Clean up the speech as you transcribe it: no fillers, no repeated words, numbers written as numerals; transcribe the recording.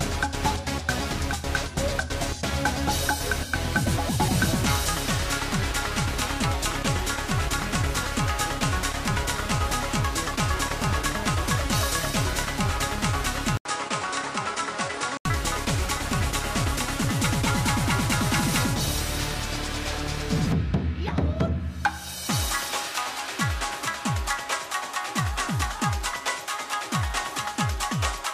(no speech)